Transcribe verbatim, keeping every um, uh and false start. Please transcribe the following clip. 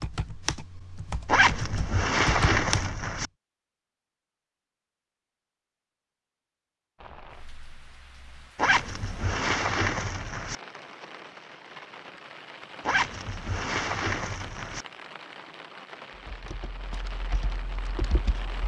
(no speech)